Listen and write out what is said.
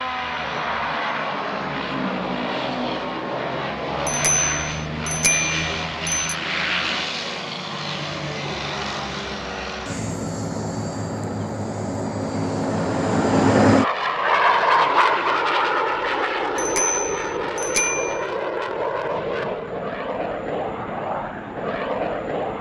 (no speech)